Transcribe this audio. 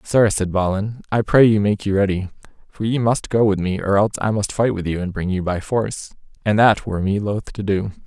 Sir, said Balin, I pray you make you ready, for ye must go with me, or else I must fight with you and bring you by force, and that were me loath to do.